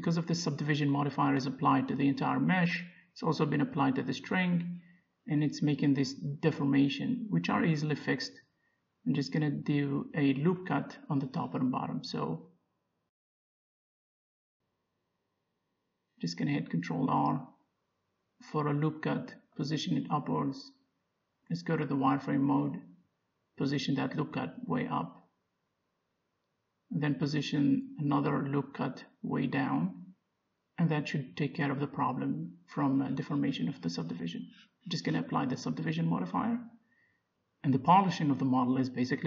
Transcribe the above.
Because of this subdivision modifier is applied to the entire mesh, it's also been applied to the string, and it's making this deformation, which are easily fixed. I'm just going to do a loop cut on the top and bottom. So just going to hit Ctrl-R for a loop cut, position it upwards. Let's go to the wireframe mode, position that loop cut way up, and then position another loop cut way down, and that should take care of the problem from deformation of the subdivision. I'm just going to apply the subdivision modifier, and the polishing of the model is basically